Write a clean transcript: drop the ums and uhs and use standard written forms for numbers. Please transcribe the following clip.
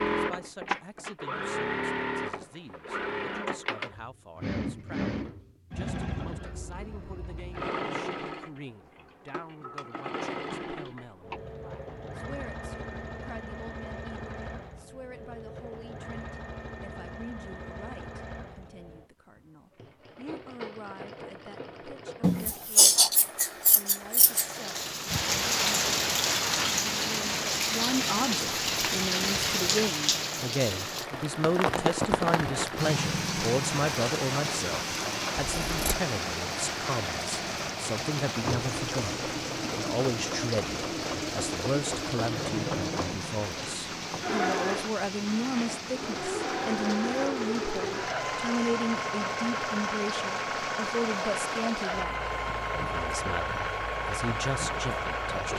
was by such accidental circumstances as these that you discovered how far he was proud. Just at the most exciting point of the game, the ship would careen. Down would go the white checks pell-mell. Swear it, cried the old man eagerly. Swear it by the Holy Trinity. If I read you aright, continued the cardinal, you are arrived at that pitch of desperation when life itself one object remains to be gained. Again, his mode of testifying displeasure towards my brother or myself had something terrible in its calmness, something that we never forgot, but always dreaded as the worst calamity that could befall us. The walls were of enormous thickness, and a narrow loophole, terminating a deep embrasure, afforded but scanty light. Yes, madam, as he just gently touched